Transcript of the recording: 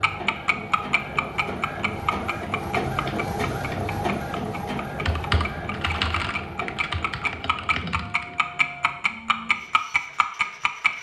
(no speech)